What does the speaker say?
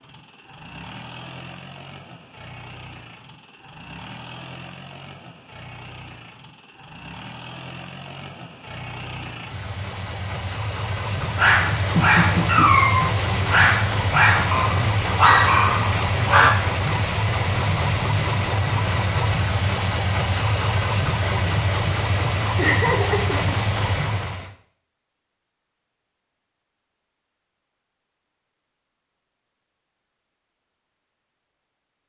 (no speech)